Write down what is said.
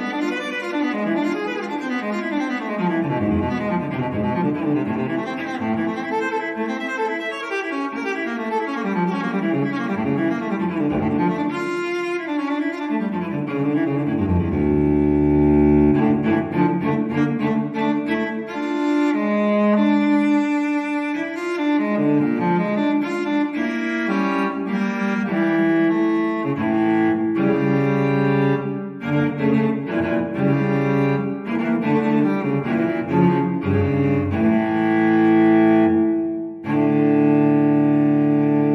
(no speech)